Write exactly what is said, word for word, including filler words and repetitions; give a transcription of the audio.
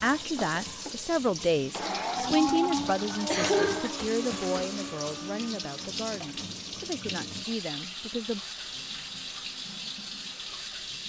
After that, for several days, Squinty and his brothers and sisters could hear the boy and the girls running about the garden, but they could not see them because the